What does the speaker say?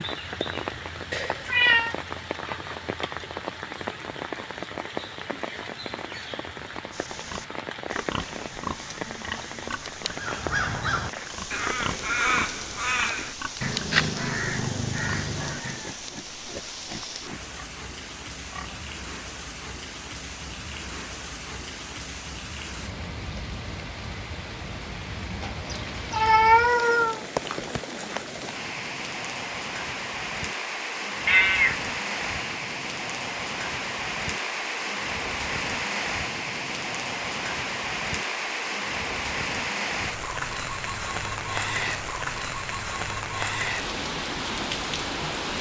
(no speech)